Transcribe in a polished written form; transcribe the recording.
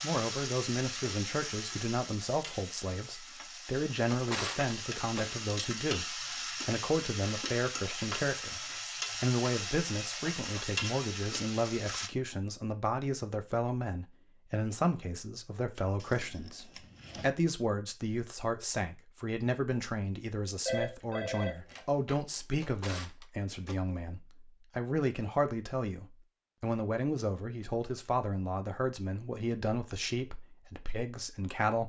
Moreover, those ministers and churches who do not themselves hold slaves, very generally defend the conduct of those who do, and accord to them a fair Christian character, and in the way of business frequently take mortgages and levy executions on the bodies of their fellow men, and in some cases of their fellow Christians." At these words the youth's heart sank, for he had never been trained either as a smith or a joiner. "Oh, don't speak of them," answered the young man. "I really can hardly tell you." And when the wedding was over he told his father in law the herdsman what he had done with the sheep, and pigs, and cattle,